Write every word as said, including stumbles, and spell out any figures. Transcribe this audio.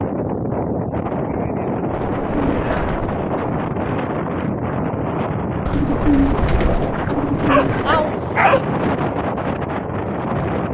Au!